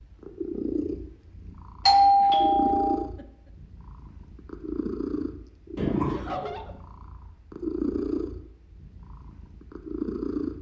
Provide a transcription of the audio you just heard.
(no speech)